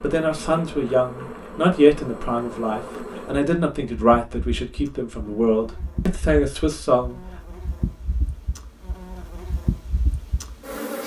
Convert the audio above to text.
But then our sons were young, not yet in the prime of life, and I did not think it right that we should keep them from the world. I sang a Swiss song